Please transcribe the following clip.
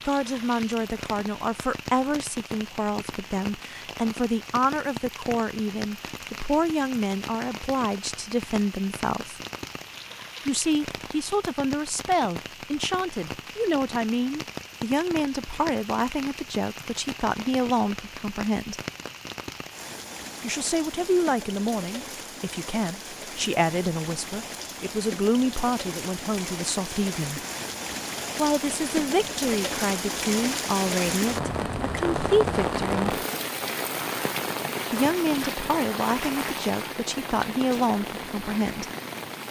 guards of Manjor the Cardinal are forever seeking quarrels with them, and for the honor of the corps even, the poor young men are obliged to defend themselves. You see, he's sort of under a spell, enchanted, you know what I mean. The young man departed, laughing at the joke, which he thought he alone could comprehend. You shall say whatever you like in the morning, if you can, she added in a whisper. It was a gloomy party that went home through the soft evening. Why, this is a victory, cried the king, all radiant. A complete victory. The young man departed, laughing at the joke, which he thought he alone could comprehend.